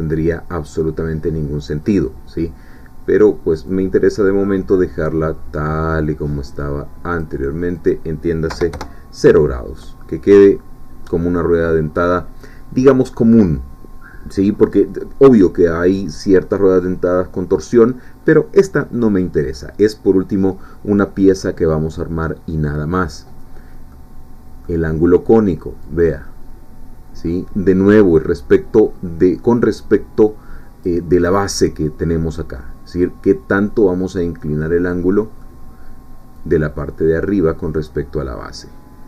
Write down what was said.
tendría absolutamente ningún sentido, ¿sí? Pero pues me interesa de momento dejarla tal y como estaba anteriormente, entiéndase 0 grados, que quede como una rueda dentada, digamos común, ¿sí? Porque obvio que hay ciertas ruedas dentadas con torsión, pero esta no me interesa, es por último una pieza que vamos a armar y nada más. El ángulo cónico, vea, ¿sí? De nuevo con respecto de la base que tenemos acá, es decir, qué tanto vamos a inclinar el ángulo de la parte de arriba con respecto a la base.